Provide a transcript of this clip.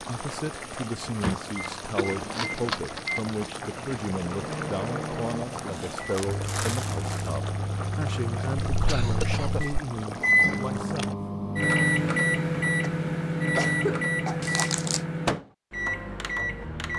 Opposite to the singing seats towered the pulpit, from which the clergyman looked down upon us like a sparrow from the housetop. Hashing and the clamor shut me in myself.